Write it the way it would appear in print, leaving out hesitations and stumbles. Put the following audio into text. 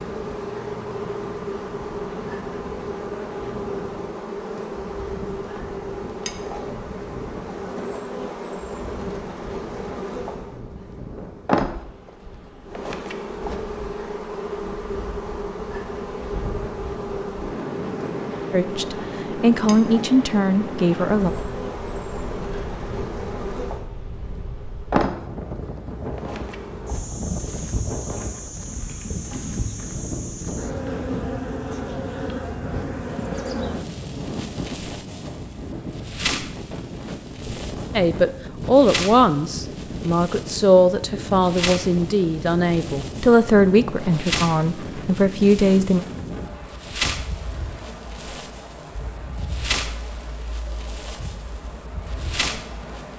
And calling each in turn, gave her a look. But all at once, Margaret saw that her father was indeed unable. Till the 3rd week were entered on, and for a few days they